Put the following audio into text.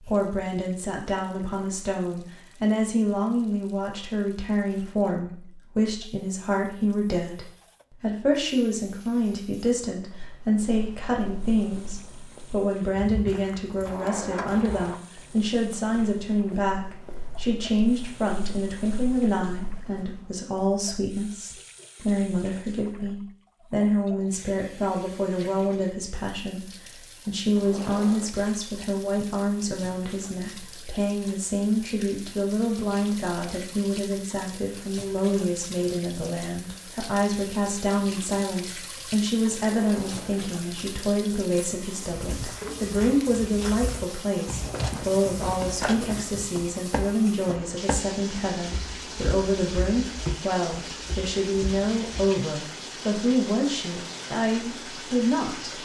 Poor Brandon sat down upon the stone, and as he longingly watched her retiring form, wished in his heart he were dead. At first she was inclined to be distant and say cutting things, but when Brandon began to grow restive under them and showed signs of turning back, she changed front in the twinkling of an eye and was all sweetness. Mary Mother, forgive me. Then her woman's spirit fell before the whirlwind of his passion, and she was on his breast with her white arms around his neck, paying the same tribute to the little blind god that he would have exacted from the lowliest maiden of the land. Her eyes were cast down in silence, and she was evidently thinking as she toyed with the lace of his doublet. The brink was a delightful place, full of all the sweet ecstasies and thrilling joys of the seventh heaven, but over the brink, well, there should be no over. But who was she? I would not.